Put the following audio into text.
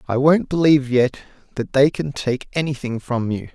I won't believe yet that they can take anything from you.